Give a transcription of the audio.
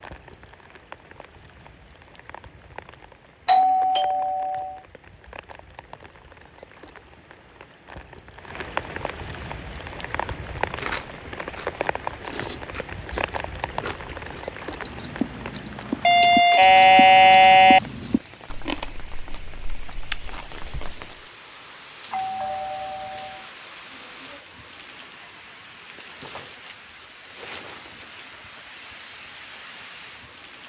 (no speech)